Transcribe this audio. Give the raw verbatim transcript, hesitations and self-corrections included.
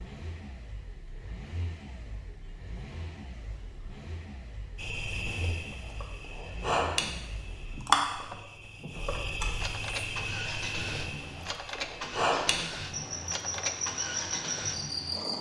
(no speech)